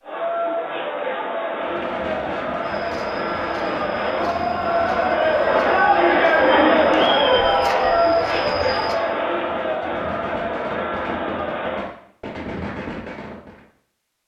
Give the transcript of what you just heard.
(no speech)